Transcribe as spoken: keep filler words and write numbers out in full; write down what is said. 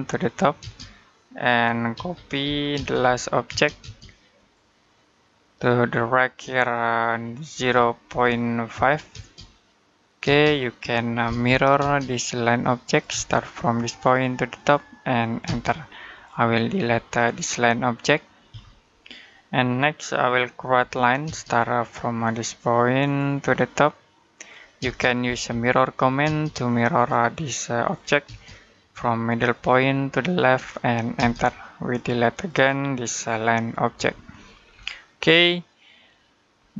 to the top and copy the last object to the right here, uh, zero point five. Okay, you can uh, mirror this line object, start from this point to the top and enter. I will delete uh, this line object, and next I will create line, start uh, from uh, this point to the top. You can use a mirror command to mirror uh, this uh, object from middle point to the left and enter. We delete again this uh, line object. Okay,